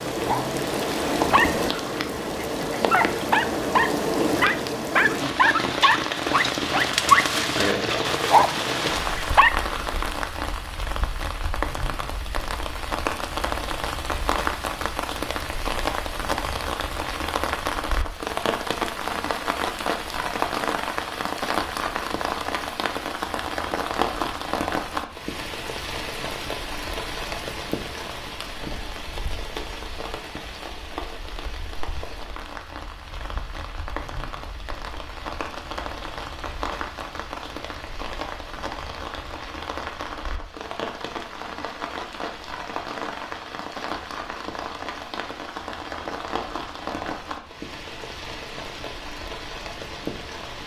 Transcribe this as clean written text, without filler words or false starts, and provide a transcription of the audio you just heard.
(no speech)